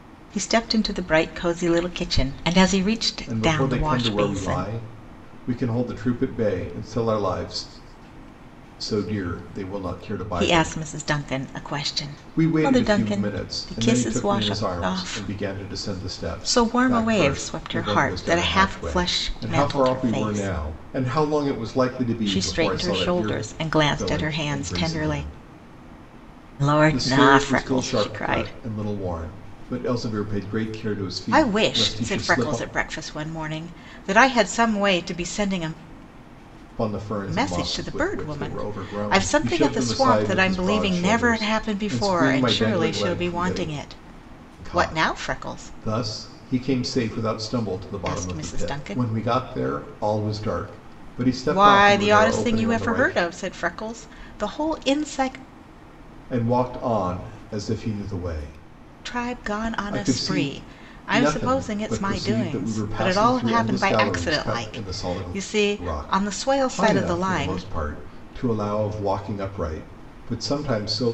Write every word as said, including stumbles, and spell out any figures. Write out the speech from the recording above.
He stepped into the bright, cozy little kitchen, and as he reached and down the wash basin, lie, we can hold the troop at bay until our lives so dear they will not care to buy. He them. asked Missus Duncan a question. We waited Mother a Duncan, few minutes, the and kisses then he took me in his arms off. and began to descend the steps. So warm a wave first, swept her heart that a half-flush mantled her face. We were now, and how long it was likely to be she straightened her shoulders and glanced at her hands tenderly. Lord, nah, Freckles, she cried. And little worn, but Elzevir paid great care to his feet. I wish, said Freckles at breakfast one morning, that I had some way to be sending him on the ferns message to the bird woman. I've something at the swamp that I'm believing never had happened before, and surely she'll be wanting it. What now, Freckles? Thus, he came safe without stumble to the bottom of the pit. Duncan. When we got there, all was dark, but he stepped Why, the oddest thing you ever heard of, said Freckles. The whole insect... and walked on as if he knew the way. Tribe gone on a spree. I'm supposing it's my doings, we but it all happened by accident-like. You see, rock. on the swale side of the line, for the most part, to allow of walking upright, but sometimes so